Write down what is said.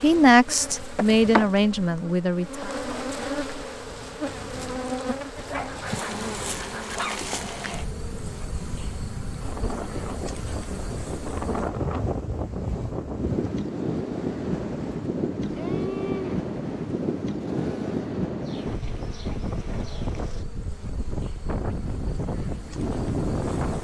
He next made an arrangement with a